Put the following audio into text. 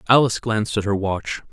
Alice glanced at her watch.